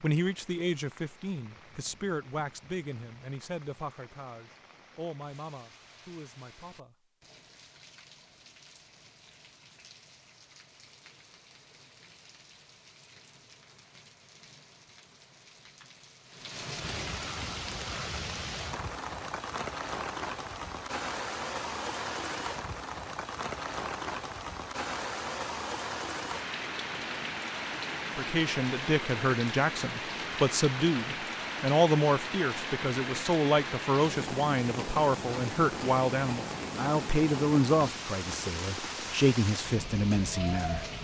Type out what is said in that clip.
When he reached the age of 15, his spirit waxed big in him, and he said to Fakhr-Taj, "Oh, my mama, who is my papa?" That Dick had heard in Jackson, but subdued, and all the more fierce because it was so like the ferocious whine of a powerful and hurt wild animal. "I'll pay the villains off," cried the sailor, shaking his fist in a menacing manner.